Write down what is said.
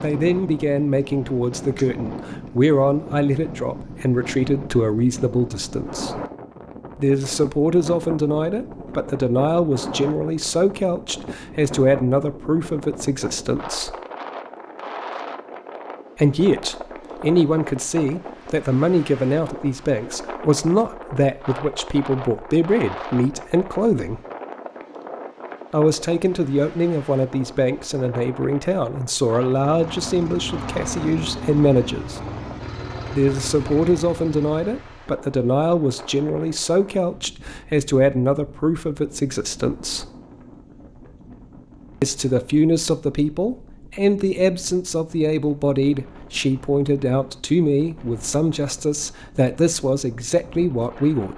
They then began making towards the curtain, whereon I let it drop and retreated to a reasonable distance. The supporters often denied it, but the denial was generally so couched as to add another proof of its existence. And yet, anyone could see that the money given out at these banks was not that with which people bought their bread, meat and clothing. I was taken to the opening of one of these banks in a neighbouring town and saw a large assemblage of cashiers and managers. The supporters often denied it, but the denial was generally so couched as to add another proof of its existence. As to the fewness of the people, and the absence of the able-bodied, she pointed out to me with some justice that this was exactly what we ought